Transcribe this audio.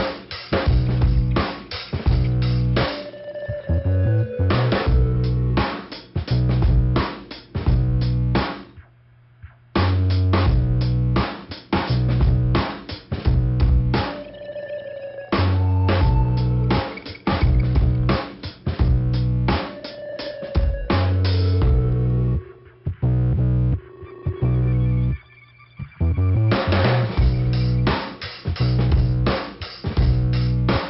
(no speech)